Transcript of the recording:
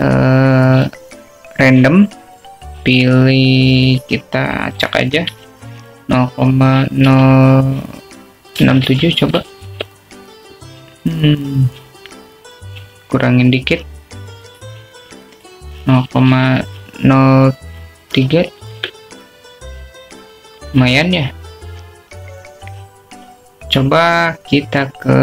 random, pilih kita acak aja 0,067 coba. Kurangin dikit 0,03, lumayan ya. Coba kita ke